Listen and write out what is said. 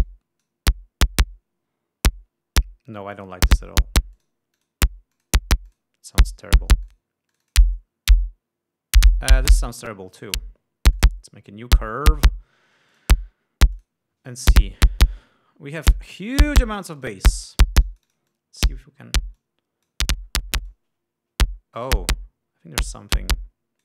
No, I don't like this at all. It sounds terrible. This sounds terrible too. Let's make a new curve and see. We have huge amounts of bass. Let's see if we can... Oh, I think there's something